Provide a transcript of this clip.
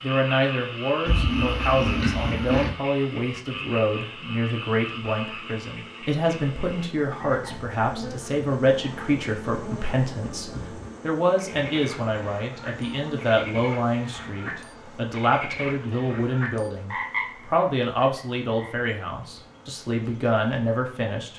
There are neither wharves nor houses on the melancholy waste of road near the great blank prison. It has been put into your hearts, perhaps, to save a wretched creature for repentance. There was, and is when I write, at the end of that low-lying street, a dilapidated little wooden building, probably an obsolete old ferry house, justly begun and never finished,